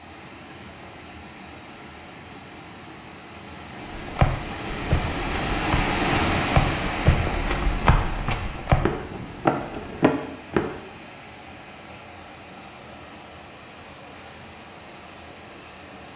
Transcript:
(no speech)